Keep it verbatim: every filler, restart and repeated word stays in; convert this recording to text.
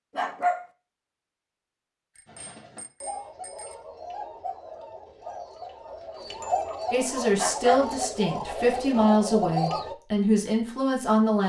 Aces are still distinct fifty miles away, and whose influence on the land